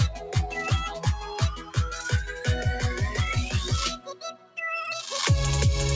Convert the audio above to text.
(no speech)